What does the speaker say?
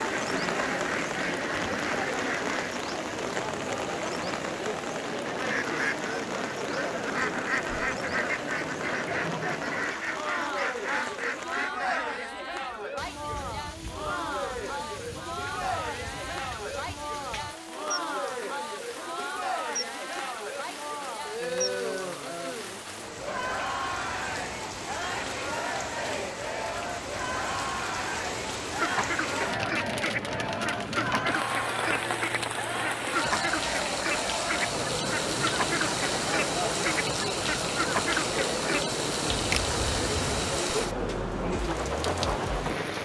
(no speech)